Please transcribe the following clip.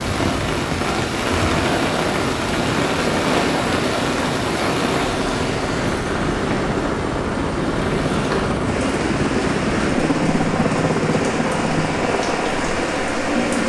(no speech)